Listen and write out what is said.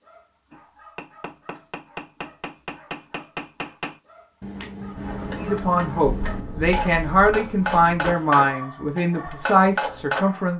Upon hope, they can hardly confine their minds within the precise circumference